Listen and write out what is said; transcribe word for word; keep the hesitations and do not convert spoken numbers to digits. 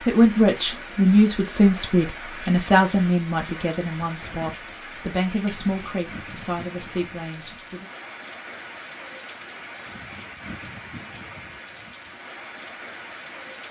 It went rich, the news would soon spread, and a thousand men might be gathered in one spot, the bank of a small creek, the side of a steep range.